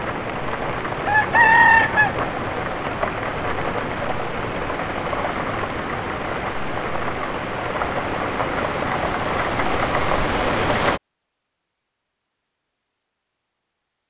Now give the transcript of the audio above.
(no speech)